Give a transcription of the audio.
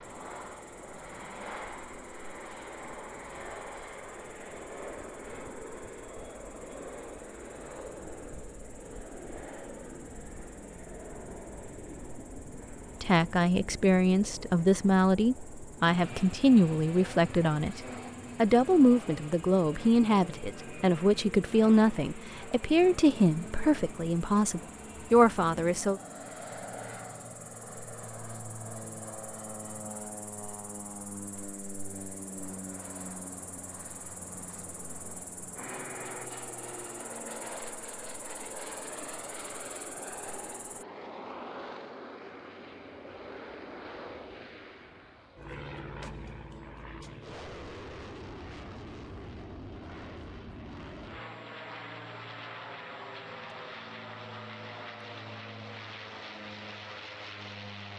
attack I experienced of this malady, I have continually reflected on it. A double movement of the globe he inhabited, and of which he could feel nothing, appeared to him perfectly impossible. Your father is so...